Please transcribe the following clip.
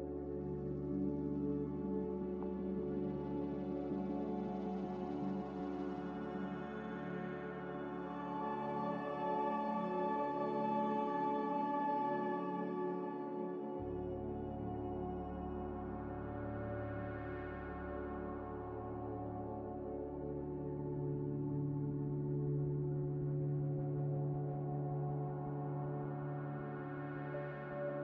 (no speech)